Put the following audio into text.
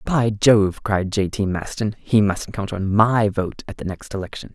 "By Jove," cried J.T. Maston, "he must count on my vote at the next election."